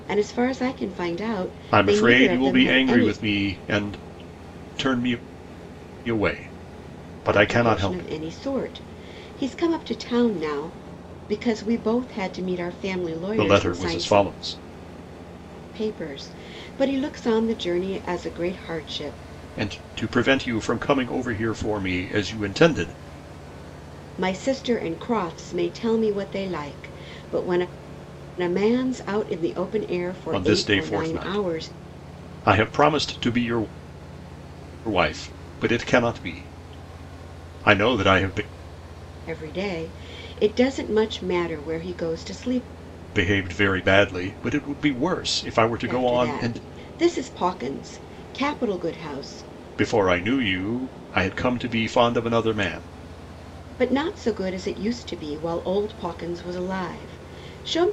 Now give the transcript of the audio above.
And as far as I can find out... I'm afraid you will be angry with me and turn me away. But I cannot help it. Of any sort. He's come up to town now, because we both had to meet our family lawyers. The letter was as follows. Papers. But he looks on the journey as a great hardship. And to prevent you from coming over here for me as you intended. My sister and Crofts may tell me what they like, but when a man's out in the open air for 8 or 9 hours... I have promised to be your wife, but it cannot be. I know that I have been... Every day, it doesn't much matter where he goes to sleep. Behaved very badly, but it would be worse if I were to go on and... This is Pawkins. Capital good house. Before I knew you, I had come to be fond of another man. But not so good as it used to be while old Pawkins was alive. Show